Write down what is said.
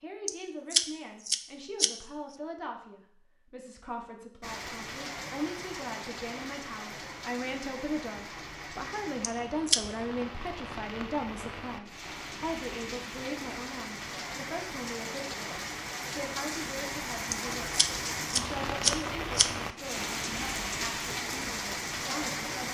Harry Dean's a rich man, and she was a Pearl of Philadelphia, Mrs. Crawford supplied promptly, only too glad to jam in my towel. I ran to open the door, but hardly had I done so when I remained petrified and dumb with surprise, hardly able to believe my own eyes. The first time we were visible, she had hardly raised her head from her lips, and showed what little interest in the story that she had been asked to